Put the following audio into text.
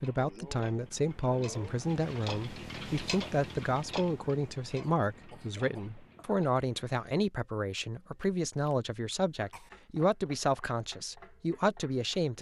But about the time that St. Paul was imprisoned at Rome, we think that the Gospel according to St. Mark was written. For an audience without any preparation or previous knowledge of your subject, you ought to be self-conscious. You ought to be ashamed